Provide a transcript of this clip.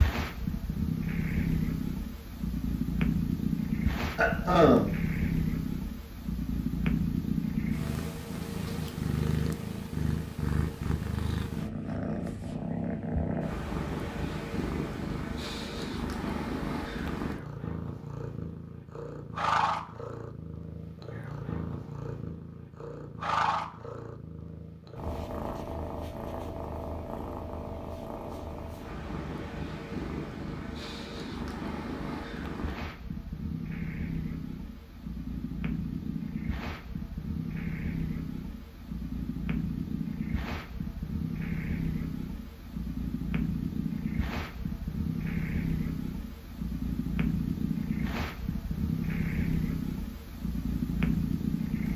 (no speech)